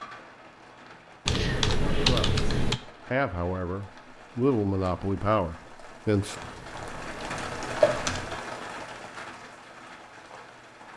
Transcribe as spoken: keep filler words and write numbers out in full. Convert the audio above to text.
Have, however, little monopoly power. Hence,